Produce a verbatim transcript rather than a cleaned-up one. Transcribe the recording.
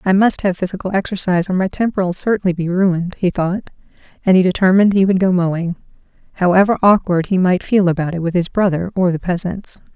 I must have physical exercise or my temper will certainly be ruined, he thought, and he determined he would go mowing, however awkward he might feel about it with his brother or the peasants.